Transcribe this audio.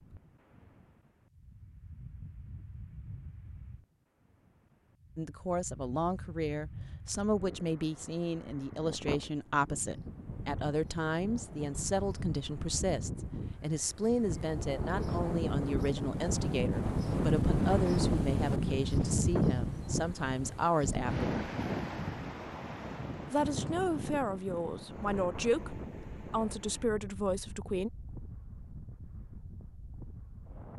In the course of a long career, some of which may be seen in the illustration opposite. At other times, the unsettled condition persists, and his spleen is vented not only on the original instigator, but upon others who may have occasion to see him, sometimes hours after. "That is no affair of yours, my Lord Duke," answered the spirited voice of the Queen.